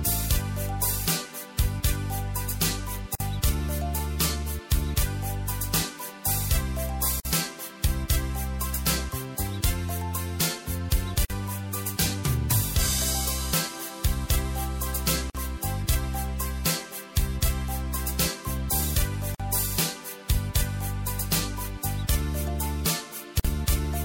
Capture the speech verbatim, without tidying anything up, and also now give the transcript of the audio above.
(no speech)